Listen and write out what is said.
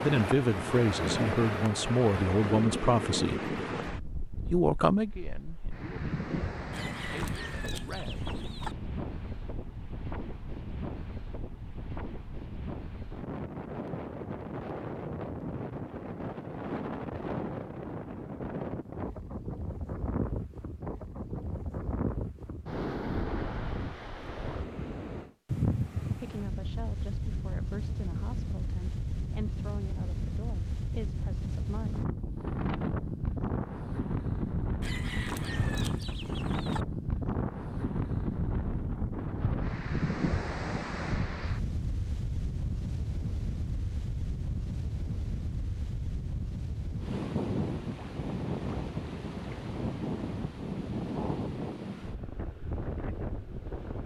Then in vivid phrases he heard once more the old woman's prophecy. You will come again, and you will be red. Picking up a shell just before it bursts in a hospital tent and throwing it out of the door is presence of mind.